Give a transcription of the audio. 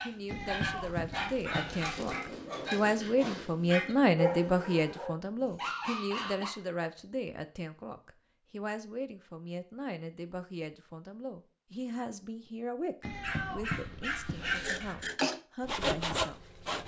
He knew that I should arrive today at 10 o'clock. He was waiting for me at 9 at the Barrière de Fontainebleau. He knew that I should arrive today at 10 o'clock. He was waiting for me at 9 at the Barrière de Fontainebleau. He has been here a week, with the instinct of the hound, hunting by himself.